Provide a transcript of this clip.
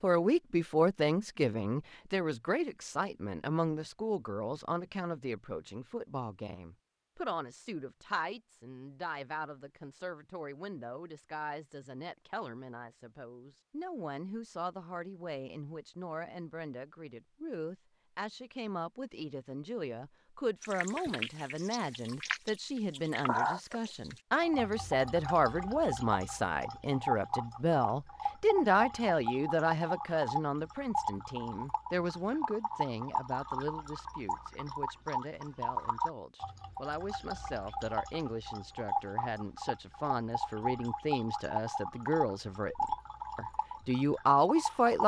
For a week before Thanksgiving, there was great excitement among the schoolgirls on account of the approaching football game. Put on a suit of tights and dive out of the conservatory window disguised as Annette Kellerman, I suppose. No one who saw the hearty way in which Nora and Brenda greeted Ruth as she came up with Edith and Julia could for a moment have imagined that she had been under discussion. "I never said that Harvard was my side," interrupted Belle. "Didn't I tell you that I have a cousin on the Princeton team?" There was one good thing about the little disputes in which Brenda and Belle indulged. "Well, I wish myself that our English instructor hadn't such a fondness for reading themes to us that the girls have written." "Do you always fight like